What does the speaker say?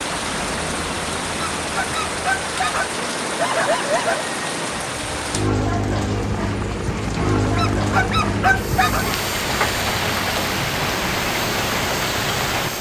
(no speech)